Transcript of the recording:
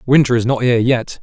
Winter is not here yet,